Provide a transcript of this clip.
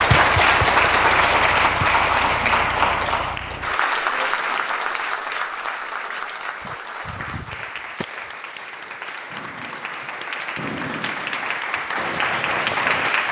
(no speech)